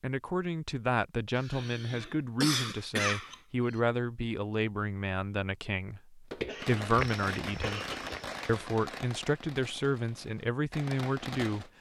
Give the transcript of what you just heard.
and according to that the gentleman has good reason to say he would rather be a laboring man than a king, if vermin are to eat him. Therefore instructed their servants in everything they were to do,